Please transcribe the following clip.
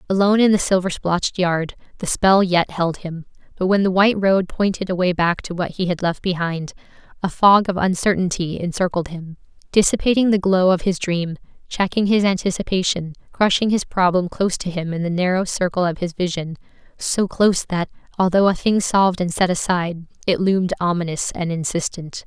Alone in the silver-splotched yard, the spell yet held him, but when the white road pointed a way back to what he had left behind, a fog of uncertainty encircled him, dissipating the glow of his dream, checking his anticipation, crushing his problem close to him in the narrow circle of his vision, so close that, although a thing solved and set aside, it loomed ominous and insistent.